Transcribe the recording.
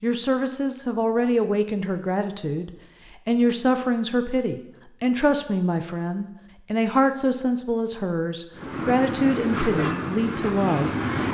Your services have already awakened her gratitude, and your sufferings her pity. And trust me, my friend, in a heart so sensible as hers, gratitude and pity lead to love.